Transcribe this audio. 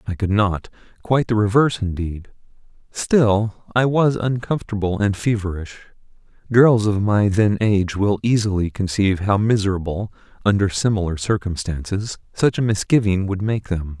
I could not. Quite the reverse, indeed. Still, I was uncomfortable and feverish. Girls of my then age will easily conceive how miserable, under similar circumstances, such a misgiving would make them.